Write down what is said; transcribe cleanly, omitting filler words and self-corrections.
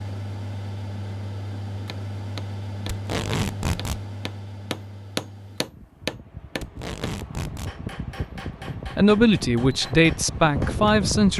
A nobility which dates back 5 centuries